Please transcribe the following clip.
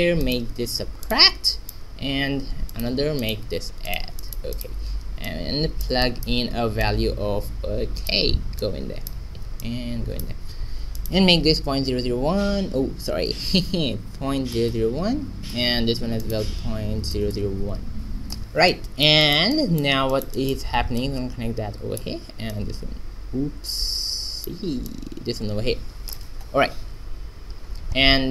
make this subtract, and another make this add. Okay, and plug in a value of k. Go in there and go in there and make this 0.001. oh sorry 0.001, and this one as well 0.001. right, and now what is happening, I'm gonna connect that over here, and this one, oops, this one over here. All right, and